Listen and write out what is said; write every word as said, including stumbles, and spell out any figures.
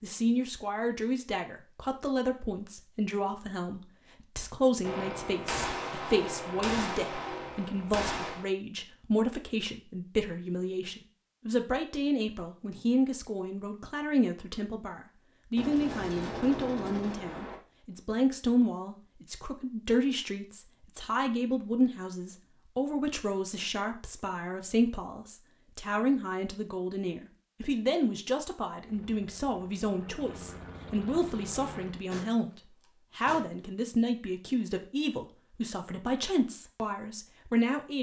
The senior squire drew his dagger, cut the leather points, and drew off the helm, disclosing the knight's face, a face white as death, and convulsed with rage, mortification, and bitter humiliation. It was a bright day in April when he and Gascoigne rode clattering out through Temple Bar, leaving behind them quaint old London town, its blank stone wall, its crooked, dirty streets, its high-gabled wooden houses, over which rose the sharp spire of Saint Paul's, towering high into the golden air. If he then was justified in doing so of his own choice, and wilfully suffering to be unhelmed, how then can this knight be accused of evil who suffered it by chance? Squires were now able